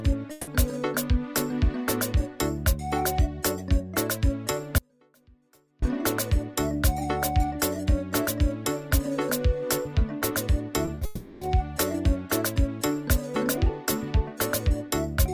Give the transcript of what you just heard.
(no speech)